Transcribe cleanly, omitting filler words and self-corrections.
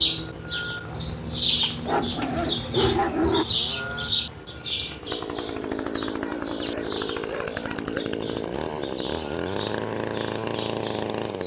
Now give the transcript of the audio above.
(no speech)